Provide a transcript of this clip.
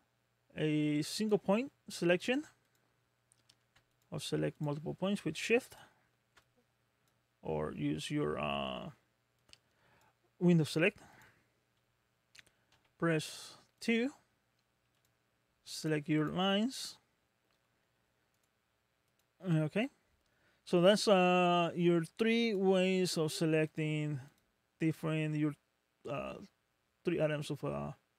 a single point selection, or select multiple points with Shift, or use your window select. Press 2, select your lines. Okay, so that's your 3 ways of selecting different 3 items of